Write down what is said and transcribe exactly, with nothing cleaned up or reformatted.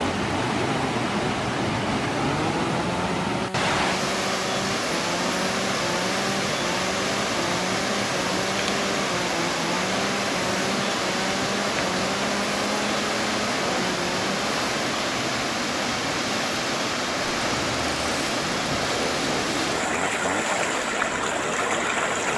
(no speech)